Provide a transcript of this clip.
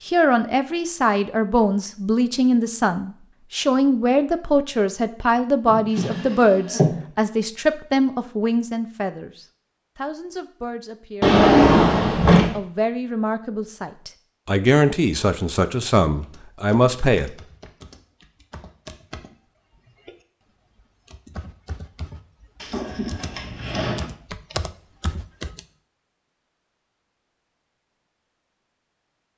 Here on every side are bones bleaching in the sun, showing where the poachers had piled the bodies of the birds as they stripped them of wings and feathers. Thousands of birds appeared, a very remarkable sight. I guarantee such and such a sum. I must pay it.